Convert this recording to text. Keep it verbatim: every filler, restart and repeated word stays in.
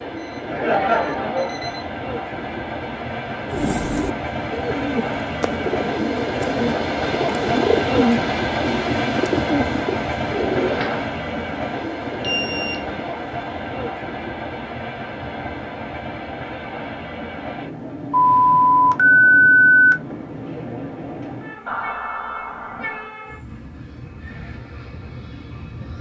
(no speech)